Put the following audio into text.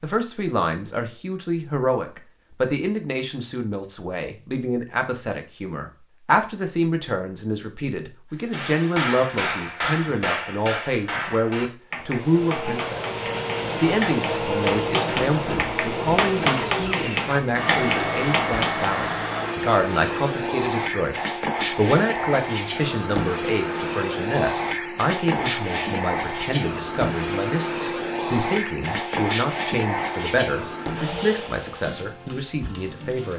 The first 3 lines are hugely heroic, but the indignation soon melts away, leaving an apathetic humor. After the theme returns and is repeated, we get a genuine love motif, tender enough in all faith wherewith to woo a princess. The ending of this Polonaise is triumphant, recalling in key and climaxing the A-flat ballad. Garden I confiscated his droits, but when I had collected a sufficient number of eggs to furnish a nest, I gave information of my pretended discovery to my mistress, who, thinking she had not changed for the better, dismissed my successor and received me into favor again.